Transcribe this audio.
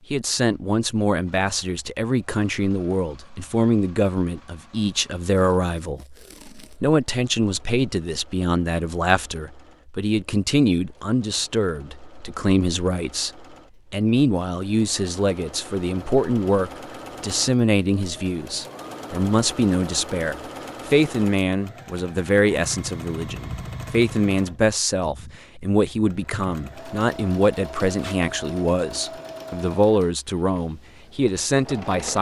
He had sent once more ambassadors to every country in the world, informing the government of each of their arrival. No attention was paid to this beyond that of laughter, but he had continued, undisturbed, to claim his rights, and meanwhile used his legates for the important work of disseminating his views. There must be no despair. Faith in man was of the very essence of religion. Faith in man's best self, in what he would become, not in what at present he actually was. Of the volors to Rome, he had assented by